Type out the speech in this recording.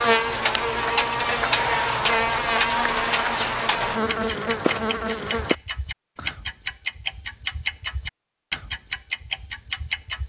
(no speech)